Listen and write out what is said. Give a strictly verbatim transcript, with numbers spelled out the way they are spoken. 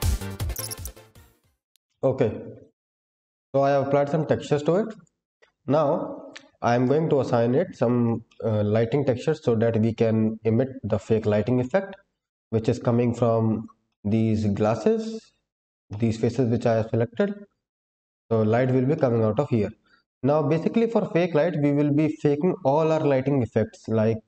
Okay, so I have applied some textures to it. Now I am going to assign it some uh, lighting textures so that we can emit the fake lighting effect which is coming from these glasses, these faces which I have selected. So light will be coming out of here. Now basically for fake light we will be faking all our lighting effects like